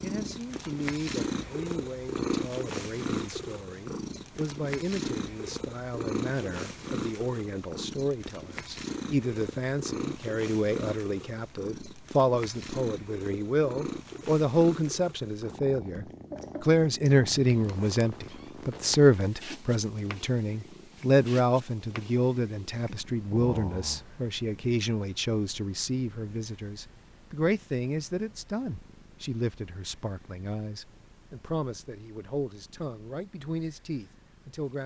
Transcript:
It seemed to me that the only way to tell an Arabian story was by imitating the style and manner of the Oriental storytellers. Either the fancy, carried away utterly captive, follows the poet whither he will, or the whole conception is a failure. Claire's inner sitting room was empty, but the servant, presently returning, led Ralph into the gilded and tapestried wilderness where she occasionally chose to receive her visitors. "The great thing is that it's done." She lifted her sparkling eyes and promised that he would hold his tongue right between his teeth until